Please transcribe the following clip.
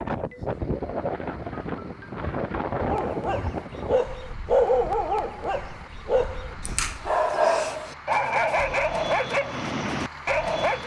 (no speech)